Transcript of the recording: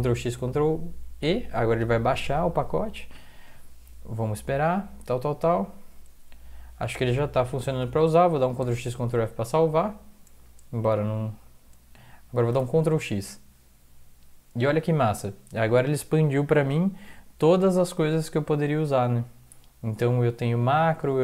Ctrl X, Ctrl E, agora ele vai baixar o pacote. Vamos esperar, tal. Acho que ele já está funcionando para usar, vou dar um Ctrl X, Ctrl F para salvar. Embora não... Agora vou dar um Ctrl X. E olha que massa, agora ele expandiu para mim todas as coisas que eu poderia usar, né? Então eu tenho macro,